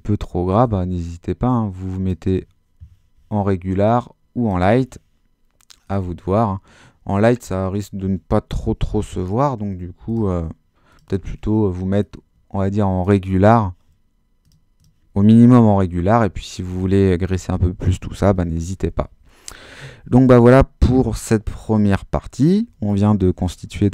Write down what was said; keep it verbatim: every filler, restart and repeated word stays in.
peu trop gras, bah, n'hésitez pas, hein, vous vous mettez en régular ou en light, à vous de voir. En light, ça risque de ne pas trop trop se voir, donc du coup, euh, peut-être plutôt vous mettre, on va dire, en régular, au minimum en régular, et puis si vous voulez graisser un peu plus tout ça, bah, n'hésitez pas. Donc bah voilà pour cette première partie, on vient de constituer